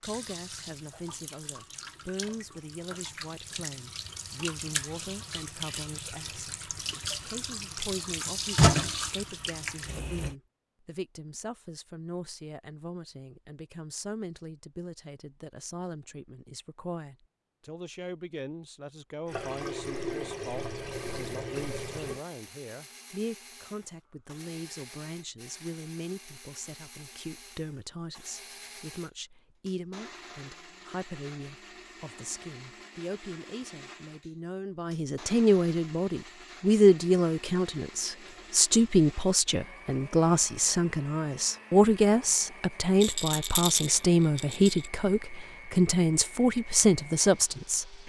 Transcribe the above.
Coal gas has an offensive odour, burns with a yellowish-white flame, yielding water and carbonic acid. Cases of poisoning often cause escape of gas into the room. The victim suffers from nausea and vomiting and becomes so mentally debilitated that asylum treatment is required. Till the show begins, let us go and find a suitable spot. There's not room to turn around here. Near contact with the leaves or branches will in many people set up an acute dermatitis, with much edema and hyperemia of the skin. The opium eater may be known by his attenuated body, withered yellow countenance, stooping posture and glassy sunken eyes. Water gas, obtained by passing steam over heated coke, contains 40% of the substance.